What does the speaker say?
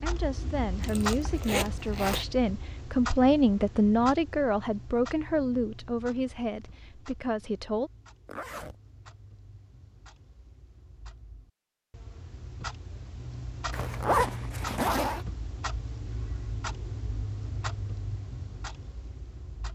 And just then her music master rushed in, complaining that the naughty girl had broken her lute over his head because he told